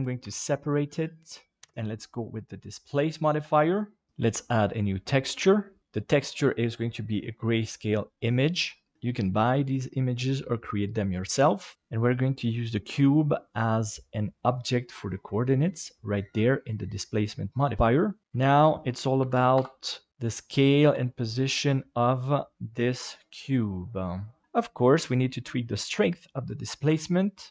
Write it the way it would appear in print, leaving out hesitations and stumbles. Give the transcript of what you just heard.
I'm going to separate it, and let's go with the displace modifier. Let's add a new texture. The texture is going to be a grayscale image. You can buy these images or create them yourself. And we're going to use the cube as an object for the coordinates right there in the displacement modifier. Now it's all about the scale and position of this cube. Of course, we need to tweak the strength of the displacement.